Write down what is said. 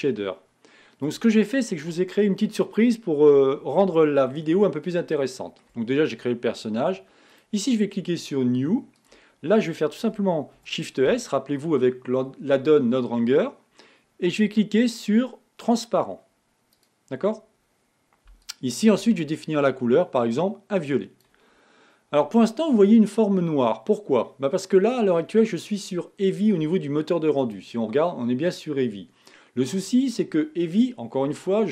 shader. Donc ce que j'ai fait, c'est que je vous ai créé une petite surprise pour rendre la vidéo un peu plus intéressante. Donc déjà, j'ai créé le personnage. Ici, je vais cliquer sur New. Là, je vais faire tout simplement Shift S, rappelez-vous avec l'add-on NodeRanger. Et je vais cliquer sur Transparent. D'accord? Ici, ensuite, je vais définir la couleur, par exemple, un violet. Alors pour l'instant, vous voyez une forme noire. Pourquoi? Parce que là, à l'heure actuelle, je suis sur Eevee au niveau du moteur de rendu. Si on regarde, on est bien sur Eevee. Le souci, c'est que Eevee, encore une fois,